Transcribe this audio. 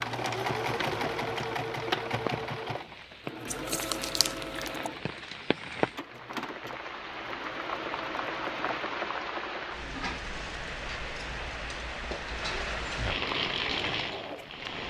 (no speech)